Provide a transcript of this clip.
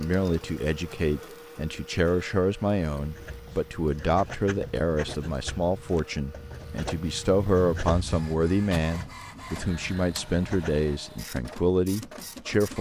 merely to educate and to cherish her as my own, but to adopt her the heiress of my small fortune, and to bestow her upon some worthy man, with whom she might spend her days in tranquility, cheerfulness,